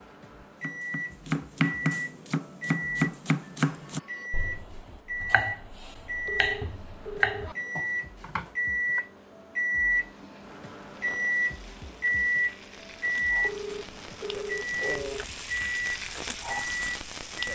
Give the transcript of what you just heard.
(no speech)